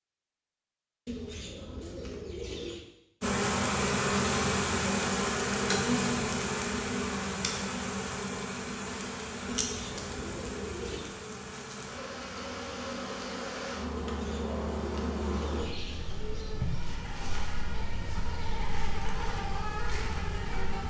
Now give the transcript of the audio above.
(no speech)